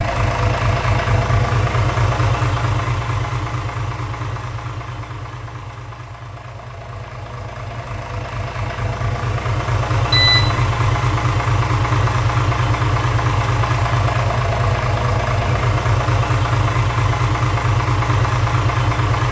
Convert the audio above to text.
(no speech)